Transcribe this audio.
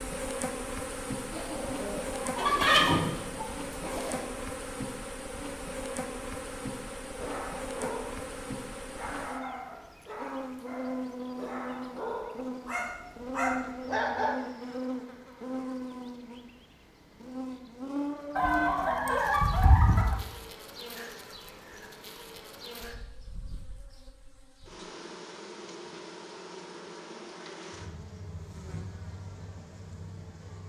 (no speech)